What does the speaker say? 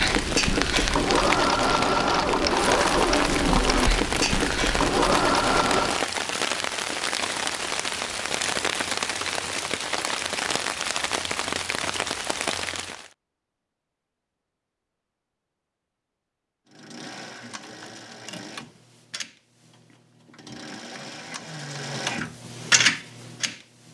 (no speech)